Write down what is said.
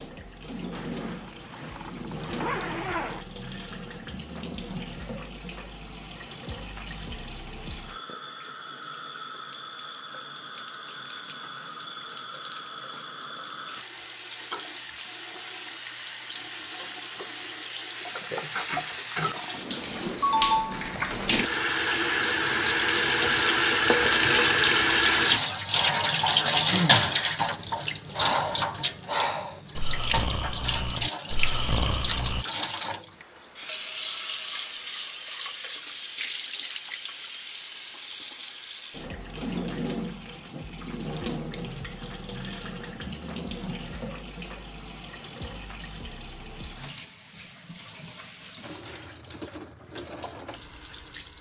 (no speech)